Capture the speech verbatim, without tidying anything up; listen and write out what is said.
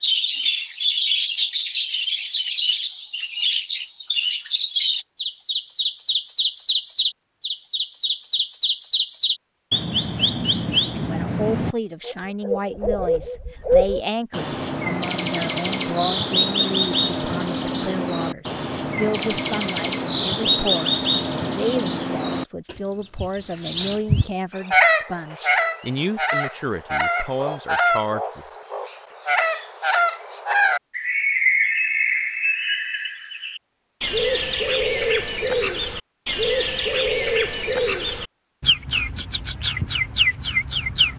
When a whole fleet of shining white lilies lay anchored among their own broad green leaves upon its clear waters, filled with sunlight in every pore, they themselves would fill the pores of a million-caverns sponge. In youth and maturity, poems are charged with